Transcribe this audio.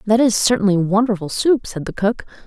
"That is certainly wonderful soup," said the cook,